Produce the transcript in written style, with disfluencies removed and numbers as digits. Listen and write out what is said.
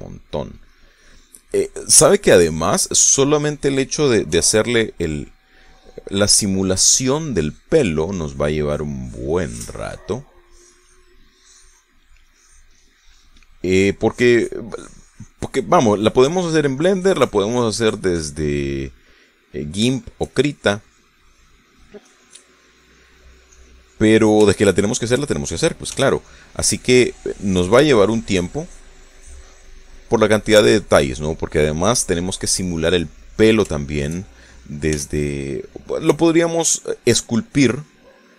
montón. Sabe que además solamente el hecho de hacerle la simulación del pelo nos va a llevar un buen rato. Porque vamos, la podemos hacer en Blender, la podemos hacer desde GIMP o Krita. Pero de que la tenemos que hacer, pues claro. Así que nos va a llevar un tiempo por la cantidad de detalles, ¿no? Porque además tenemos que simular el pelo también desde... Lo podríamos esculpir